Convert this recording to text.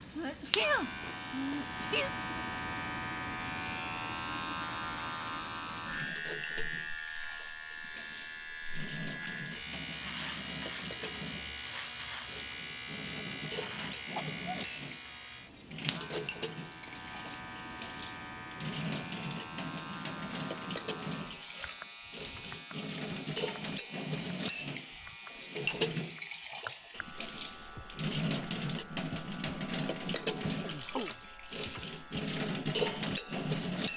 Scoot. Scoot.